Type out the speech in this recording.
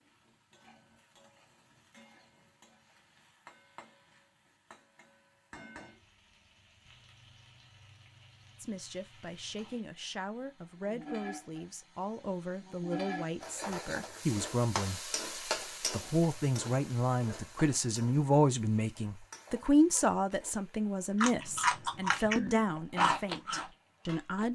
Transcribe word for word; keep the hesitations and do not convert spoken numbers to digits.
Mischief by shaking a shower of red rose leaves all over the little white sleeper. He was grumbling. The whole thing's right in line with the criticism you've always been making. The queen saw that something was amiss and fell down in a faint. An odd